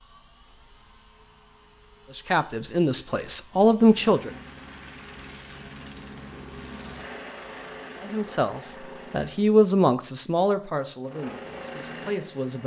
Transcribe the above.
English captives in this place, all of them children, himself that he was amongst a smaller parcel of Indians, whose place was